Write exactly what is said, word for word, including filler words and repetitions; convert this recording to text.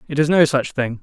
It is no such thing.